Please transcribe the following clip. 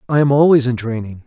I am always in training.